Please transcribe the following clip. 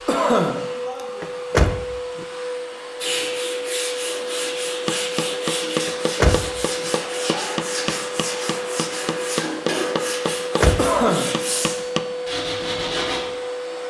(no speech)